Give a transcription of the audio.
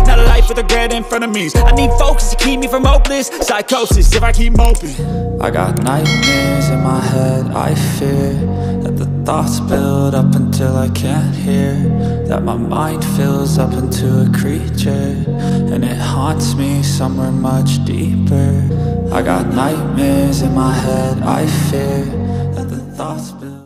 Not a life with regret in front of me. I need focus to keep me from hopeless psychosis if I keep moping. I got nightmares in my head, I fear that the thoughts build up until I can't hear, that my mind fills up into a creature, and it haunts me somewhere much deeper. I got nightmares in my head, I fear that the thoughts build